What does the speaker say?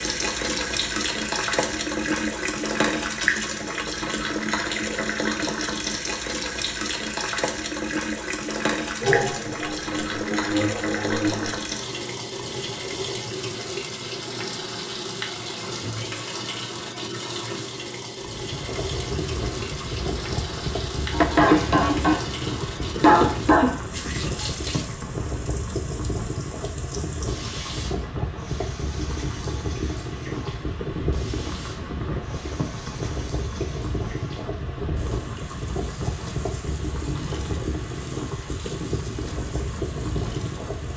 (no speech)